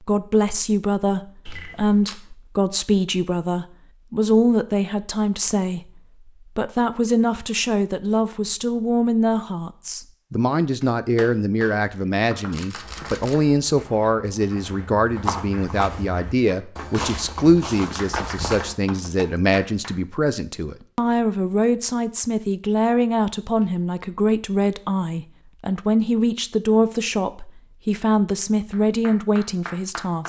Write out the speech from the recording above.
"God bless you, brother," and "God speed you, brother," was all that they had time to say, but that was enough to show that love was still warm in their hearts. The mind does not err in the mere act of imagining, but only insofar as it is regarded as being without the idea, which excludes the existence of such things as it imagines to be present to it. The fire of a roadside smithy glaring out upon him like a great red eye, and when he reached the door of the shop, he found the smith ready and waiting for his task.